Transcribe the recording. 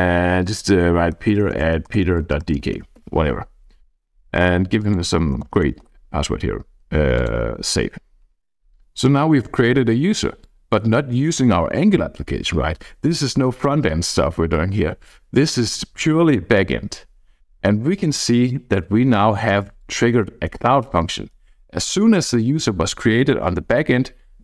and just write peter@peter.dk, whatever, and give him some great password here, save. So now we've created a user, but not using our Angular application, right? This is no front-end stuff we're doing here. This is purely back-end. And we can see that we now have triggered a cloud function. As soon as the user was created on the back-end,